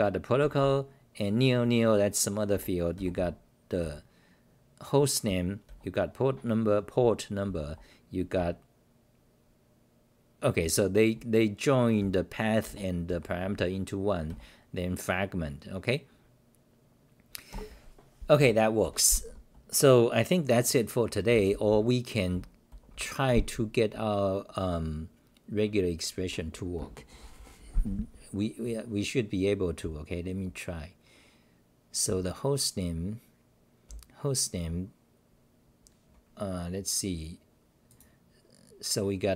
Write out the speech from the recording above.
got the protocol, and neo, that's some other field. You got the host name, you got port number, you got, okay, so they join the path and the parameter into one, then fragment, okay? Okay, that works. So I think that's it for today, or we can try to get our regular expression to work. We should be able to, okay? Let me try. So the host name, let's see. So we got